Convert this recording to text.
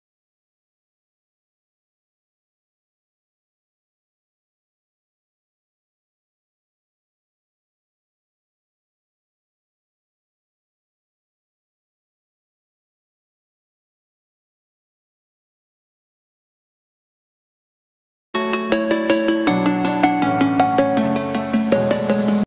(no speech)